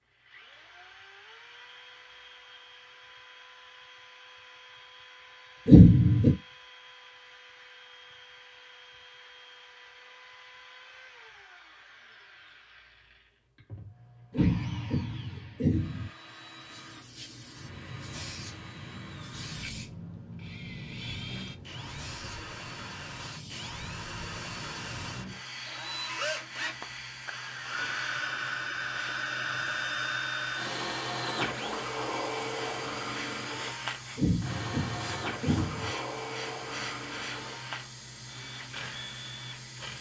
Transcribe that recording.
(no speech)